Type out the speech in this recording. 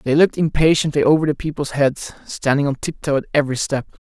They looked impatiently over the people's heads, standing on tiptoe at every step.